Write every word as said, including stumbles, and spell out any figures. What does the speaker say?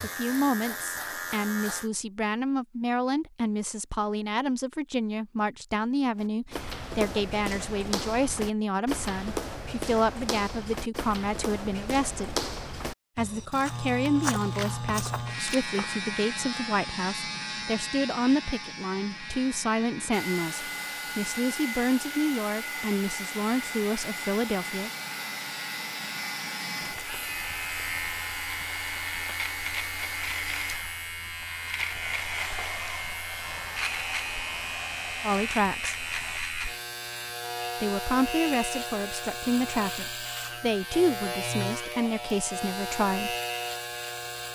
A few moments, and Miss Lucy Branham of Maryland and Missus Pauline Adams of Virginia marched down the avenue, their gay banners waving joyously in the autumn sun, to fill up the gap of the two comrades who had been arrested. As the car carrying the envoys passed swiftly through the gates of the White House, there stood on the picket line two silent sentinels, Miss Lucy Burns of New York and Missus Lawrence Lewis of Philadelphia. Polly Tracks. They were promptly arrested for obstructing the traffic. They, too, were dismissed and their cases never tried.